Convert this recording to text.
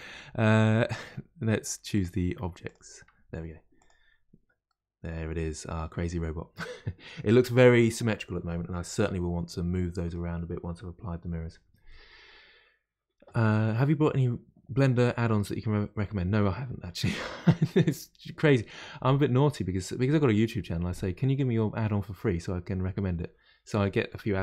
Let's choose the objects. There we go. There it is, our crazy robot. It looks very symmetrical at the moment, and I certainly will want to move those around a bit once I've applied the mirrors. Have you bought any Blender add-ons that you can recommend? No, I haven't actually. It's crazy. I'm a bit naughty because I've got a YouTube channel. I say, can you give me your add-on for free so I can recommend it? So I get a few